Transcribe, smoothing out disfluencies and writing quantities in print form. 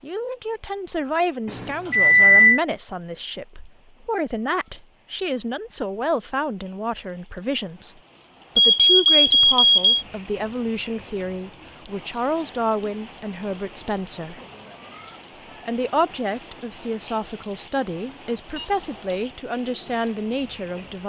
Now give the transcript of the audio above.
You and your 10 surviving scoundrels are a menace on this ship. More than that, she is none so well found in water and provisions. But the 2 great apostles of the evolution theory were Charles Darwin and Herbert Spencer. And the object of theosophical study is professedly to understand the nature of divine